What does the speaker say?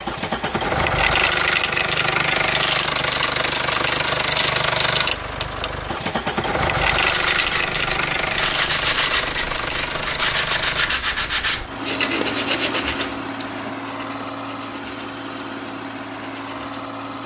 (no speech)